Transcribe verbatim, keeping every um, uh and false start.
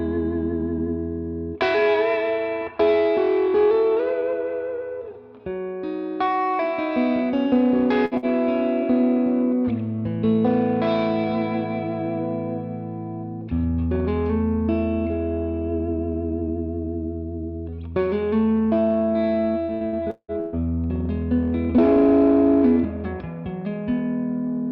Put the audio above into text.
(no speech)